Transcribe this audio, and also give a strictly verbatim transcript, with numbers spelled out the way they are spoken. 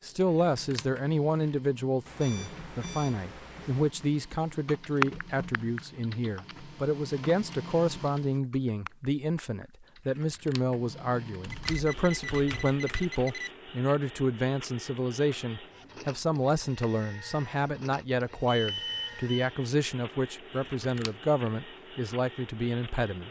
Still less is there any one individual thing, the finite, in which these contradictory attributes inhere. But it was against a corresponding being, the infinite, that Mister Mill was arguing. These are principally when the people, in order to advance in civilization, have some lesson to learn, some habit not yet acquired, to the acquisition of which representative government is likely to be an impediment.